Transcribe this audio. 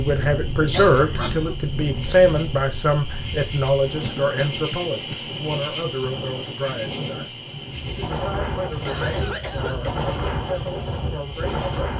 would have it preserved until it could be examined by some ethnologist or anthropologist, one or other of those varieties. To decide whether the